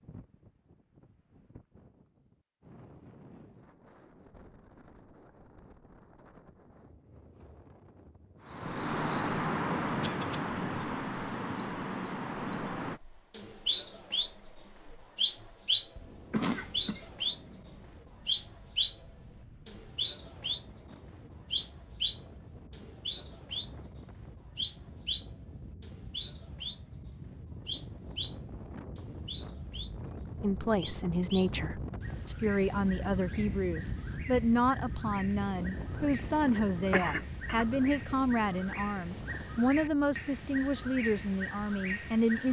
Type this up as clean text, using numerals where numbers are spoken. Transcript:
In place in his nature. Fury on the other Hebrews, but not upon Nun, whose son Hosea had been his comrade in arms, one of the most distinguished leaders in the army, and an